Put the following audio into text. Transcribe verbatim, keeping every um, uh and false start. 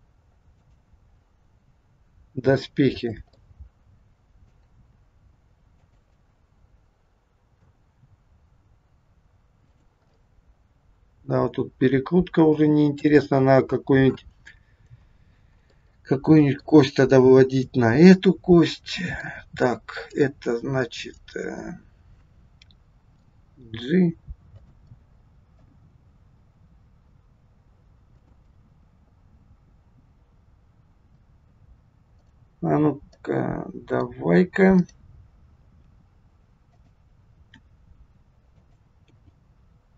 Доспехи. Да, вот тут перекрутка уже неинтересно, на какую-нибудь какую-нибудь кость тогда выводить на эту кость. Так, это значит G. А ну-ка, давай-ка.